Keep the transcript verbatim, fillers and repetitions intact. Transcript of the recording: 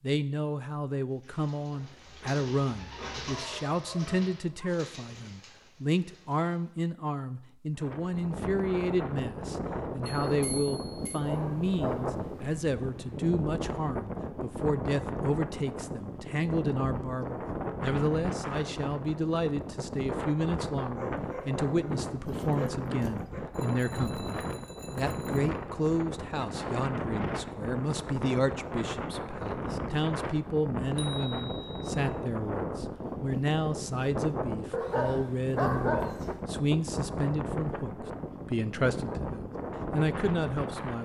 They know how they will come on at a run, with shouts intended to terrify them, linked arm in arm into one infuriated mass, and how they will find means, as ever, to do much harm before death overtakes them, tangled in our barbed wire. Nevertheless, I shall be delighted to stay a few minutes longer and to witness the performance again in their company. That great closed house yonder in the square must be the Archbishop's palace. Townspeople, men and women, sat there once, where now sides of beef, all red and red, swings suspended from hooks, be entrusted to them, and I could not help smiling.